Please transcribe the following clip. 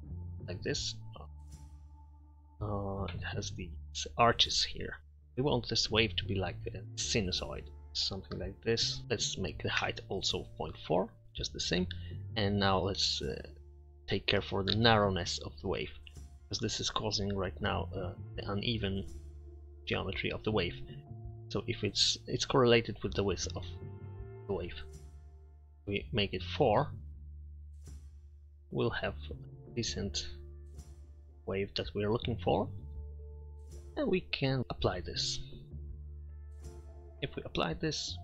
like this. It has these arches here. We want this wave to be like a sinusoid, something like this. Let's make the height also 0.4, just the same. And now let's take care for the narrowness of the wave, because this is causing right now the uneven geometry of the wave. So if it's correlated with the width of the wave, we make it 4, we'll have a decent wave that we're looking for, and we can apply this. If we apply this,